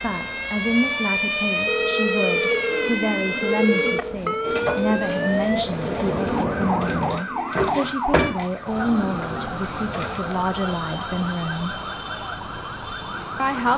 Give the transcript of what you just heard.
But, as in this latter case, she would, for very solemnity's sake, never have mentioned the awful phenomenon, so she put away all knowledge of the secrets of larger lives than her own. I have